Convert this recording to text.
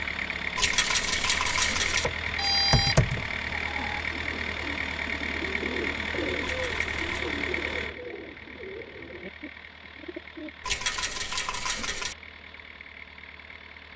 (no speech)